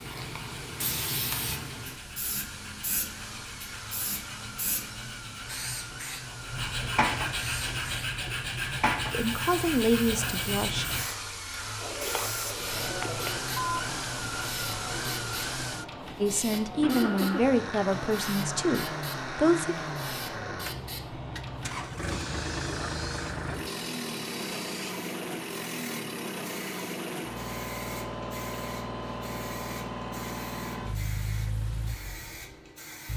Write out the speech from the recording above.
I'm causing ladies to blush. And even among very clever persons too. Those who